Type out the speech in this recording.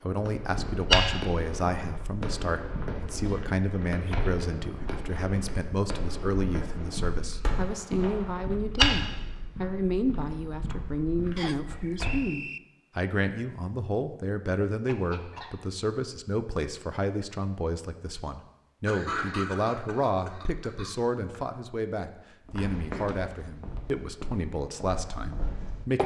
I would only ask you to watch a boy as I have from the start and see what kind of a man he grows into after having spent most of his early youth in the service. I was standing by when you did. I remained by you after bringing you the note from this room. I grant you, on the whole, they are better than they were, but the service is no place for highly strung boys like this one. No, he gave a loud hurrah, picked up his sword, and fought his way back, the enemy hard after him. It was 20 bullets last time. Make